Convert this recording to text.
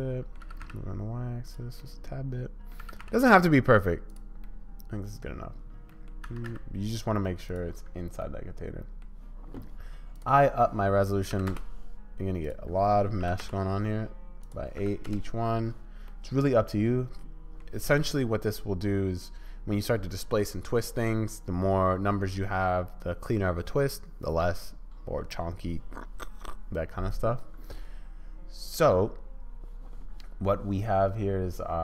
We're gonna wax this just a tad bit. Doesn't have to be perfect. I think this is good enough. You just want to make sure it's inside that container. I up my resolution. You're gonna get a lot of mesh going on here by 8 each one. It's really up to you. Essentially what this will do is when you start to displace and twist things, the more numbers you have, the cleaner of a twist, the less or chonky, that kind of stuff. So what we have here is